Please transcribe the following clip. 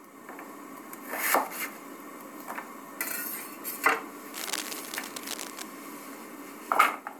(no speech)